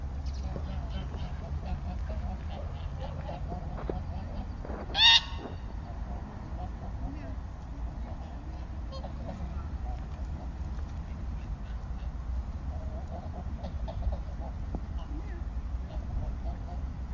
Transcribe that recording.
(no speech)